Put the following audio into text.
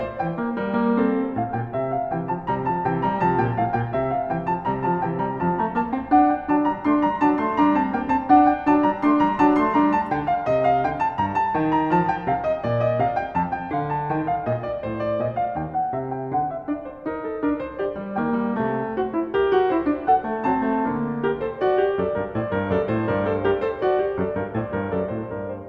(no speech)